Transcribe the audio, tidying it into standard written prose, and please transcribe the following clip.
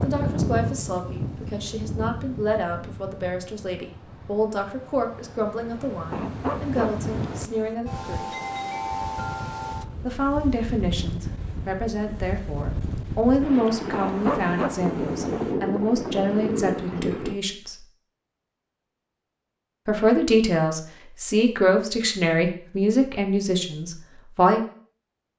The doctor's wife is sulky because she has not been let out before the barrister's lady. Old Dr. Cork is grumbling at the wine, and Guttleton sneering at the fruit. The following definitions represent, therefore, only the most commonly found examples and the most generally accepted interpretations. For further details, see Grove's Dictionary of Music and Musicians, Vol.